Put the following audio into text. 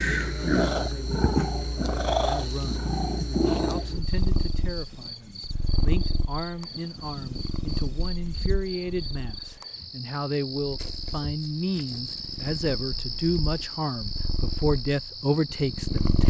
They ran and run, with shouts intended to terrify them, linked arm in arm into one infuriated mass, and how they will find means as ever to do much harm before death overtakes them.